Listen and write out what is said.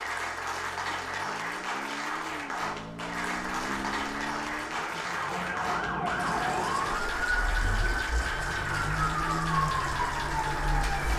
(no speech)